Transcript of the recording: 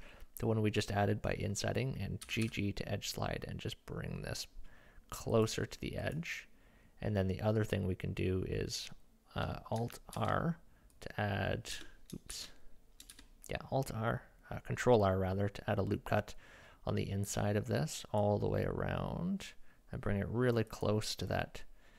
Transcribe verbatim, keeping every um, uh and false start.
the one we just added by insetting, and G G to edge slide, and just bring this closer to the edge. And then the other thing we can do is uh, Alt R to add, oops, yeah, Alt R, uh, Control R rather, to add a loop cut on the inside of this all the way around, and bring it really close to that